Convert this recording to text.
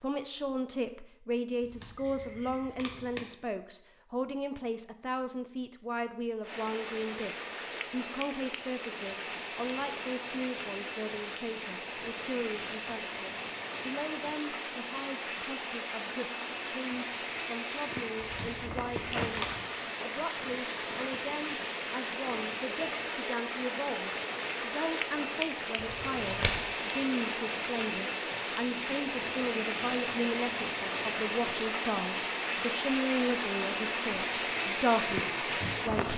From its shorn tip radiated scores of long and slender spokes, holding in place a 1,000 feet wide wheel of wine green discs, whose concave surfaces, unlike those smooth ones girding the crater, were curious and flexible. Below them, the high clusters of discs changed from globules into wide cones. Abruptly, and again as one, the discs began to revolve. Rank and faint were the tiles, dimmed with splendor, and fainter still were the violet luminescences of the watching stars. The shimmering livery of his court darkened, went